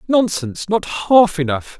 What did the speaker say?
Nonsense, not half enough.